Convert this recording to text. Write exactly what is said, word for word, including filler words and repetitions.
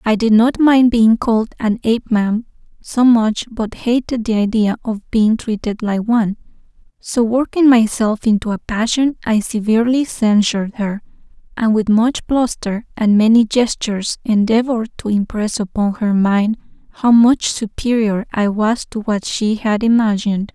I did not mind being called an ape man so much, but hated the idea of being treated like one. So working myself into a passion, I severely censured her, and with much bluster and many gestures endeavored to impress upon her mind how much superior I was to what she had imagined.